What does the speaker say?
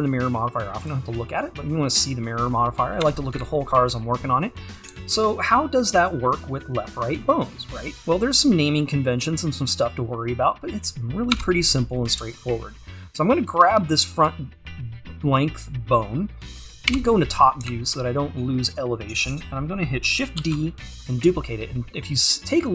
the mirror modifier off. You don't have to look at it, but you want to see the mirror modifier. I like to look at the whole car as I'm working on it. So how does that work with left-right bones, right? Well, there's some naming conventions and some stuff to worry about, but it's really pretty simple and straightforward. So I'm going to grab this front length bone. Let me go into top view so that I don't lose elevation, and I'm going to hit Shift D and duplicate it. And if you take a